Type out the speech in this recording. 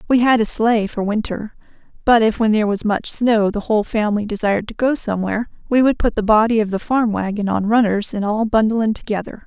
We had a sleigh for winter, but if when there was much snow the whole family desired to go somewhere, we would put the body of the farm wagon on runners and all bundle in together.